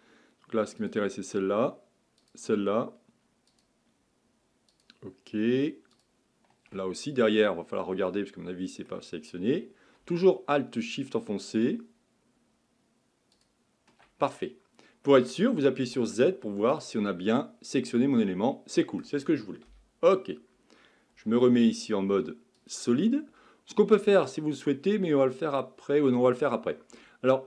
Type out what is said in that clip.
Donc là, ce qui m'intéresse, c'est celle-là, celle-là. OK. Là aussi, derrière, il va falloir regarder, parce que à mon avis, c'est pas sélectionné. Toujours Alt-Shift enfoncé. Parfait. Pour être sûr, vous appuyez sur Z pour voir si on a bien sélectionné mon élément. C'est cool, c'est ce que je voulais. OK. Je me remets ici en mode solide. Ce qu'on peut faire, si vous le souhaitez, mais on va le faire après, ou non, on va le faire après. Alors,